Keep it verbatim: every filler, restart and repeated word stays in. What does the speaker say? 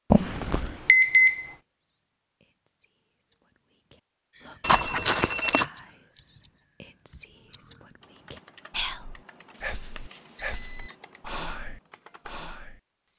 It sees what we can look into its eyes. It sees what we can help. F F I I